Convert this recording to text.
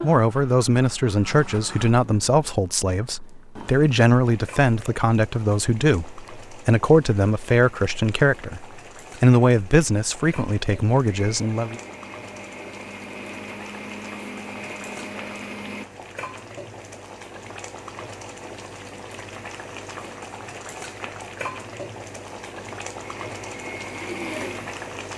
Moreover, those ministers and churches who do not themselves hold slaves very generally defend the conduct of those who do, and accord to them a fair Christian character, and in the way of business frequently take mortgages and levy.